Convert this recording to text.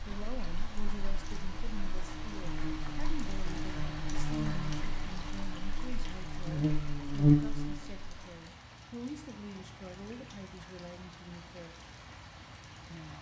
Rowan was arrested in Kidman School, having bullied a senior Michigan police high for the justice secretary, who recently destroyed all the papers relating to the affair.